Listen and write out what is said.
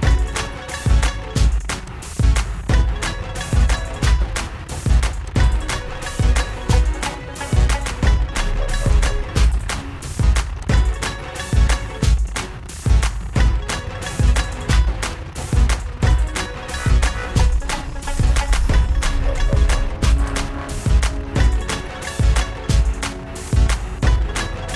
(no speech)